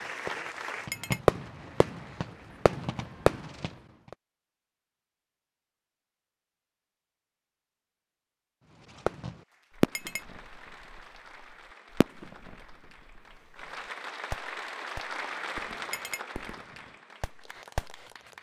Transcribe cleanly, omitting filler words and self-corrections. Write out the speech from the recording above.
(no speech)